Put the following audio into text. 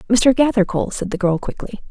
"Mr. Gathercole," said the girl quickly.